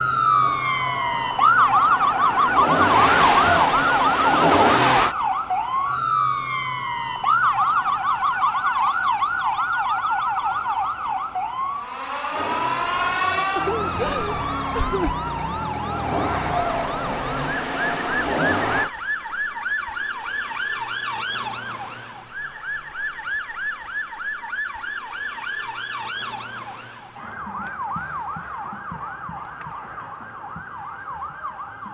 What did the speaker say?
(no speech)